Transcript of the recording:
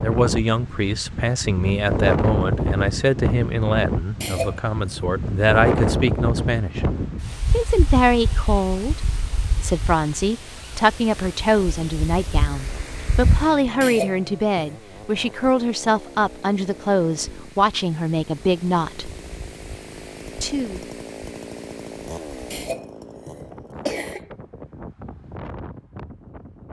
There was a young priest passing me at that moment, and I said to him in Latin, of a common sort, that I could speak no Spanish. "Is it very cold?" said Phronsie, tucking up her toes under the nightgown. But Polly hurried her into bed, where she curled herself up under the clothes, watching her make a big knot. 2.